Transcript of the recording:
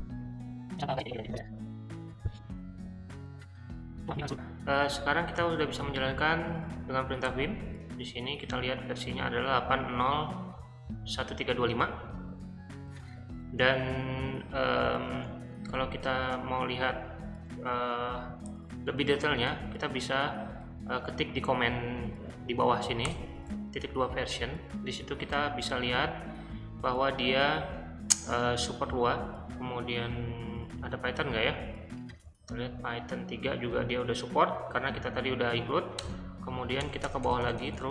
Sekarang kita sudah bisa menjalankan dengan perintah vim. Di sini kita lihat versinya adalah 8.0.1325 dan kalau kita mau lihat lebih detailnya, kita bisa ketik di komen di bawah sini .2 version. Di situ kita bisa lihat bahwa dia support Lua, kemudian ada Python nggak ya? Kita lihat Python 3 juga dia udah support karena kita tadi udah include. Kemudian kita ke bawah lagi terus